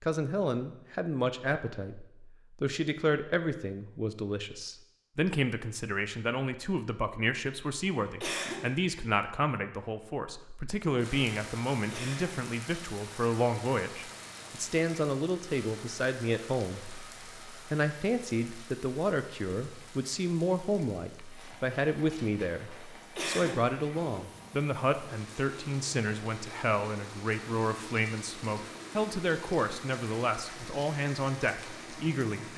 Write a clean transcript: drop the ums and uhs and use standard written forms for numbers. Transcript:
Cousin Helen hadn't much appetite, though she declared everything was delicious. Then came the consideration that only 2 of the Buccaneer ships were seaworthy, and these could not accommodate the whole force, particularly being at the moment indifferently victualed for a long voyage. It stands on a little table beside me at home, and I fancied that the water cure would seem more homelike if I had it with me there, so I brought it along. Then the hut and 13 sinners went to hell in a great roar of flame and smoke, held to their course nevertheless, with all hands on deck, eagerly